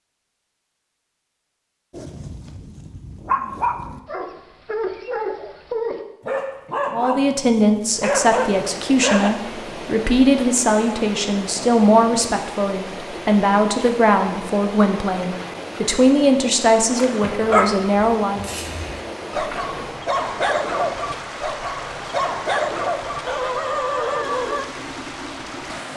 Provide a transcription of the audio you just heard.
All the attendants, except the executioner, repeated his salutation still more respectfully, and bowed to the ground before Gwynplaine. Between the interstices of wicker was a narrow light.